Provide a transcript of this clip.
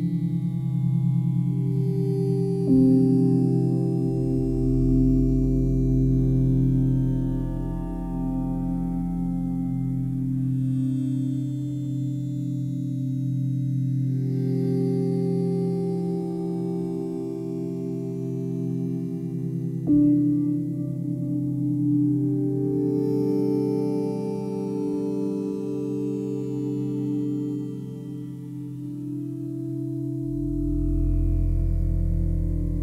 (no speech)